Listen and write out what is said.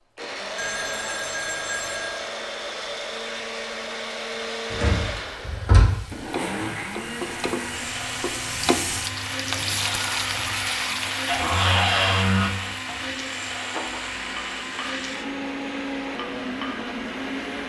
(no speech)